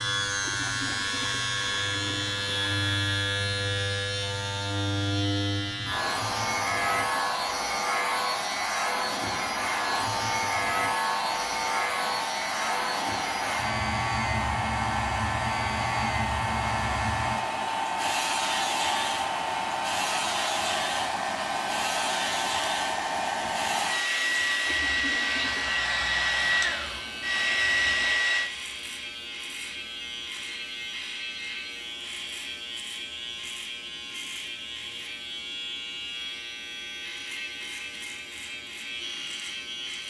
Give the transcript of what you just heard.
(no speech)